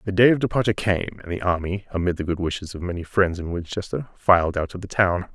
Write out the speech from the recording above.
The day of departure came, and the army, amid the good wishes of many friends in Winchester, filed out of the town.